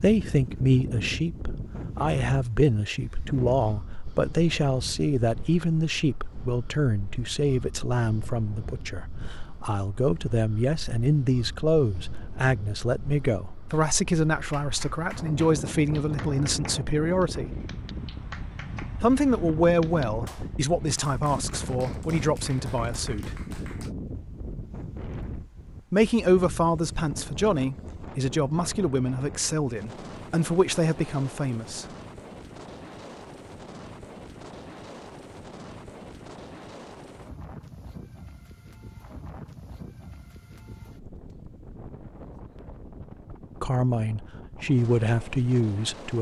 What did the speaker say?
They think me a sheep. I have been a sheep too long, but they shall see that even the sheep will turn to save its lamb from the butcher. I'll go to them, yes, and in these clothes. Agnes, let me go. Thrasyc is a natural aristocrat and enjoys the feeling of a little innocent superiority. Something that will wear well is what this type asks for when he drops in to buy a suit. Making over father's pants for Johnny is a job muscular women have excelled in, and for which they have become famous. Carmine, she would have to use to